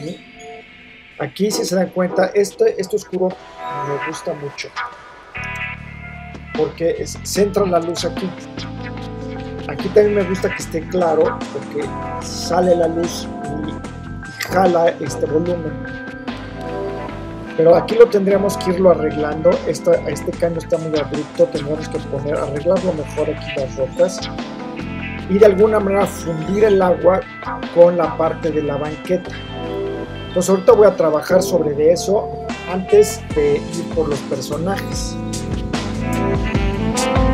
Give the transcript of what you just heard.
Aquí, si se dan cuenta, este oscuro me gusta mucho, porque centra la luz aquí. Aquí también me gusta que esté claro, porque sale la luz y jala este volumen. Pero aquí lo tendríamos que irlo arreglando. Este cambio está muy abrupto, tendríamos que arreglarlo mejor aquí las rocas y de alguna manera fundir el agua con la parte de la banqueta. Entonces ahorita voy a trabajar sobre eso antes de ir por los personajes.